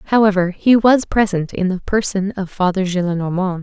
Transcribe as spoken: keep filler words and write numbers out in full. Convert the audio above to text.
However, he was present in the person of Father Gillenormand.